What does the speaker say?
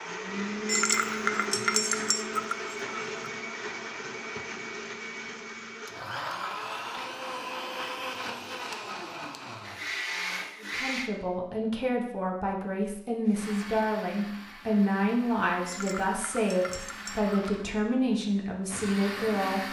Comfortable and cared for by Grace and Mrs. Darling, and 9 lives were thus saved by the determination of a single girl.